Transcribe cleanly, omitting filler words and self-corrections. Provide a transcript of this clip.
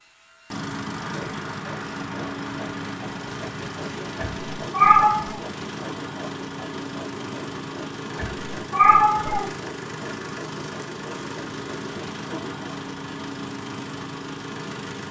(no speech)